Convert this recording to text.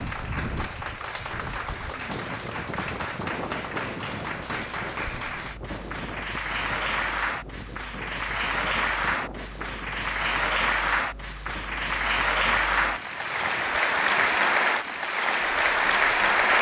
(no speech)